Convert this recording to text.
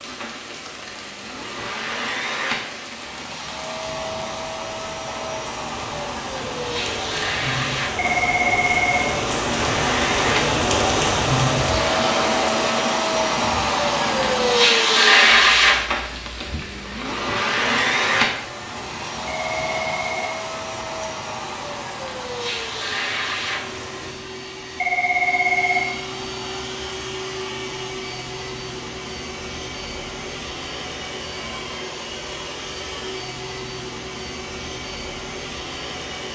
(no speech)